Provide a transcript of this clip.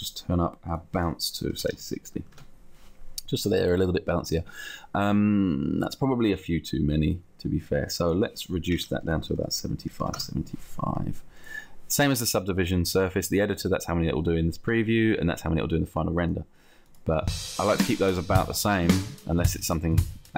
just turn up our bounce to say 60, just so they're a little bit bouncier. That's probably a few too many, to be fair. So let's reduce that down to about 75, 75. Same as the subdivision surface, the editor, that's how many it will do in this preview, and that's how many it will do in the final render. But I like to keep those about the same, unless it's something